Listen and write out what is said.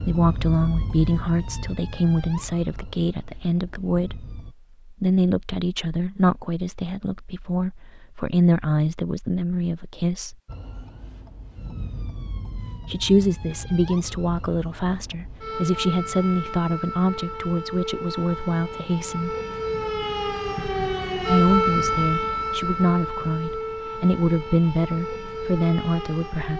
They walked along with beating hearts till they came within sight of the gate at the end of the wood. Then they looked at each other, not quite as they had looked before, for in their eyes there was the memory of a kiss. She chooses this and begins to walk a little faster, as if she had suddenly thought of an object towards which it was worthwhile to hasten. Knowing he was there, she would not have cried, and it would have been better, for then Arthur would perhaps